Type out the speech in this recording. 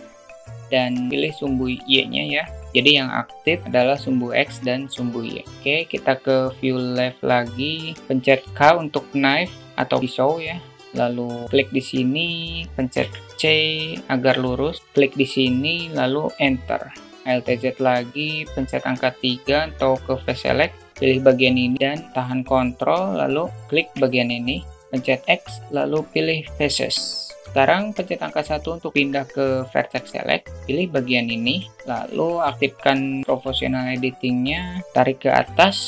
dan pilih sumbu Y-nya ya. Jadi yang aktif adalah sumbu X dan sumbu Y. Oke, kita ke view left lagi, pencet K untuk knife atau pisau ya. Lalu klik di sini, pencet C agar lurus, klik di sini lalu enter. Alt Z lagi, pencet angka 3 atau ke face select, pilih bagian ini dan tahan kontrol lalu klik bagian ini, pencet X lalu pilih faces. Sekarang pencet angka 1 untuk pindah ke vertex select, pilih bagian ini, lalu aktifkan proportional editingnya, tarik ke atas